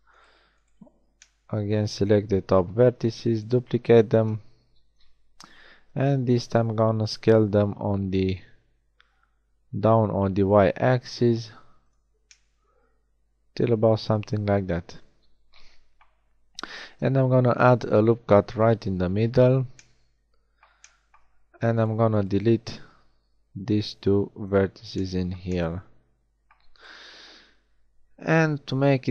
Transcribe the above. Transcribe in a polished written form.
Again, select the top vertices, duplicate them, and this time I'm gonna scale them on the down on the y-axis till about something like that. And I'm gonna add a loop cut right in the middle, and I'm gonna delete these two vertices in here. And to make